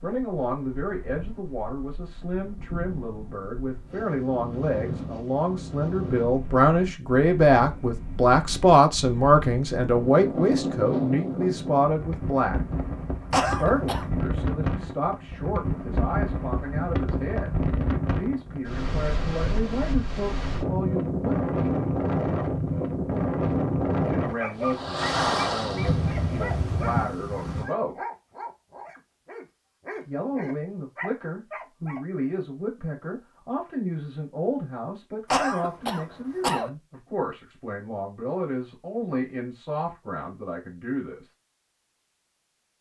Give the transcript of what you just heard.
Running along the very edge of the water was a slim, trim little bird with fairly long legs, a long, slender bill, brownish gray back with black spots and markings, and a white waistcoat neatly spotted with black. It startled Peter so that he stopped short with his eyes popping out of his head. "Please," Peter inquired politely, "why do folks call you Monkey?" Jim Wren looked at him, flattered or provoked. Yellowwing the Flicker, who really is a woodpecker, often uses an old house, but quite often makes a new one. "Of course," explained Longbill, "it is only in soft ground that I can do this."